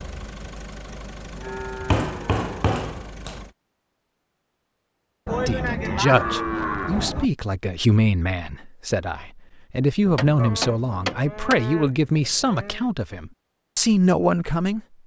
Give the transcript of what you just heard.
"Judge, you speak like a humane man," said I, "and if you have known him so long, I pray you will give me some account of him." "Seen no one coming?"